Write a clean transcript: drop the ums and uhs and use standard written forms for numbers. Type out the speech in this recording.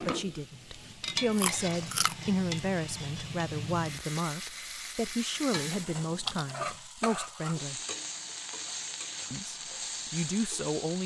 but she didn't. She only said, in her embarrassment, rather wide of the mark, that he surely had been most kind, most friendly. You do so only